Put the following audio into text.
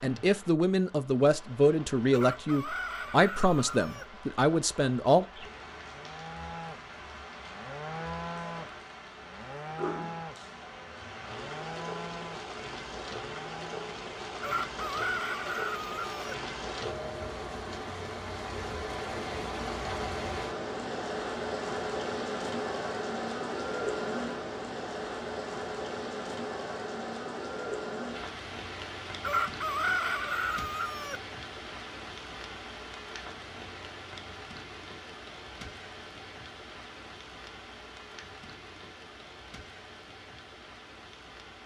And if the women of the West voted to re-elect you, I promised them that I would spend all...